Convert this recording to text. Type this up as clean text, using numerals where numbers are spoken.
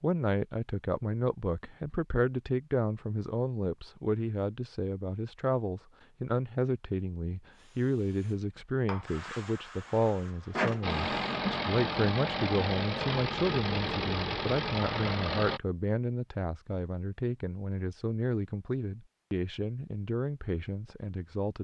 One night I took out my notebook and prepared to take down from his own lips what he had to say about his travels, and unhesitatingly he related his experiences, of which the following is a summary. I should like very much to go home and see my children once again, but I cannot bring my heart to abandon the task I have undertaken when it is so nearly completed. Enduring patience, and exalted